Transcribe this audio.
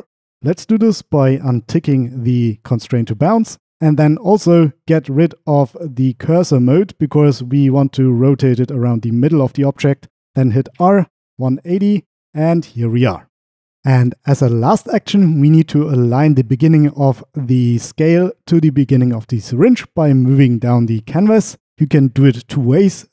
Let's do this by unticking the constraint to bounce, and then also get rid of the cursor mode because we want to rotate it around the middle of the object. Then hit R, 180, and here we are. And as a last action, we need to align the beginning of the scale to the beginning of the syringe by moving down the canvas. You can do it two ways.